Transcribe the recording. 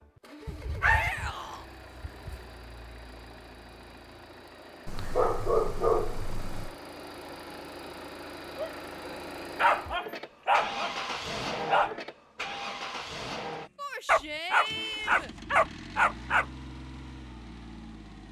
(no speech)